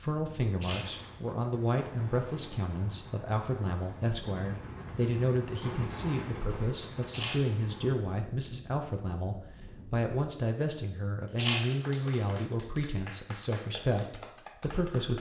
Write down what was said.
Infernal finger marks were on the white and breathless countenance of Alfred Lammle, Esquire. They denoted that he conceived the purpose of subduing his dear wife, Mrs. Alfred Lammle, by at once divesting her of any lingering reality or pretence of self respect. The purpose would